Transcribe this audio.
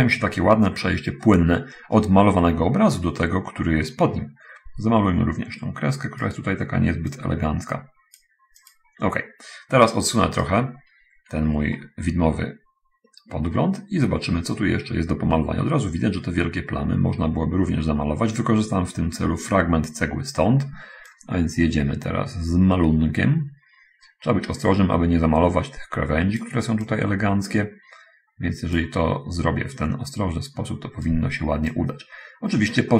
się takie ładne przejście płynne od malowanego obrazu do tego, który jest pod nim. Zamalujmy również tą kreskę, która jest tutaj taka niezbyt elegancka. Ok, teraz odsunę trochę ten mój widmowy podgląd i zobaczymy, co tu jeszcze jest do pomalowania. Od razu widać, że te wielkie plamy można byłoby również zamalować. Wykorzystam w tym celu fragment cegły stąd, a więc jedziemy teraz z malunkiem. Trzeba być ostrożnym, aby nie zamalować tych krawędzi, które są tutaj eleganckie. Więc jeżeli to zrobię w ten ostrożny sposób, to powinno się ładnie udać. Oczywiście